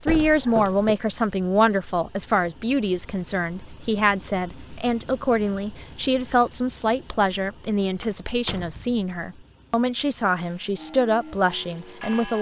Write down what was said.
3 years more will make her something wonderful as far as beauty is concerned, he had said, and accordingly, she had felt some slight pleasure in the anticipation of seeing her. The moment she saw him, she stood up blushing, and with a